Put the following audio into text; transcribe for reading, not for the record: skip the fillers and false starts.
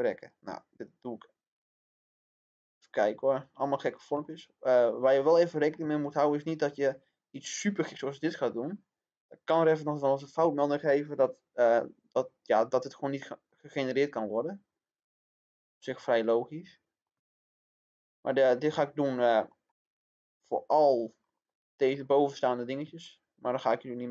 Verrekken. Nou, dit doe ik. Even kijken hoor. Allemaal gekke vormpjes. Waar je wel even rekening mee moet houden is niet dat je iets super geks zoals dit gaat doen. Dat kan er even nog wel eens een foutmelding geven dat het gewoon niet gegenereerd kan worden. Op zich vrij logisch. Maar dit ga ik doen voor al deze bovenstaande dingetjes. Maar dan ga ik jullie niet